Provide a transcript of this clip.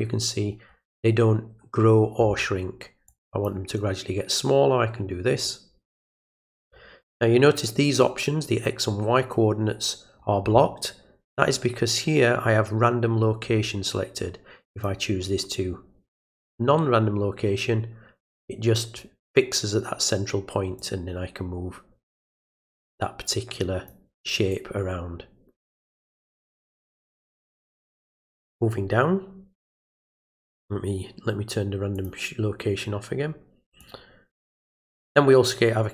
you can see they don't grow or shrink. I want them to gradually get smaller. I can do this. Now you notice these options, the X and Y coordinates, are blocked. That is because here I have random location selected. If I choose this to non-random location, it just fixes at that central point, and then I can move that particular shape around. Moving down, let me turn the random location off again. Then we also have a